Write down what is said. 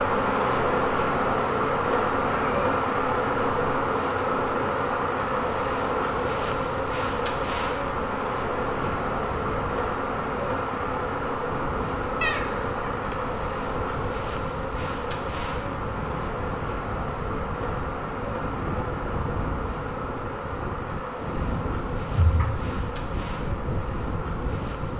(no speech)